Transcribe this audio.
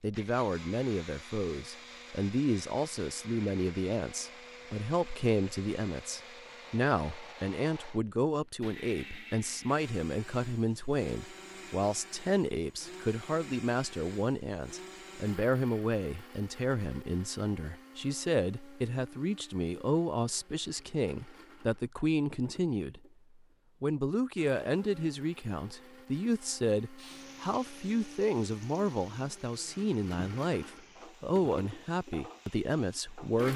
They devoured many of their foes, and these also slew many of the ants, but help came to the emmets. Now, an ant would go up to an ape and smite him and cut him in twain, whilst 10 apes could hardly master one ant, and bear him away and tear him in sunder. She said, "It hath reached me, O auspicious king," that the queen continued. When Bulukiya ended his recount, the youth said, "How few things of marvel hast thou seen in thy life, O unhappy!" But the emmets were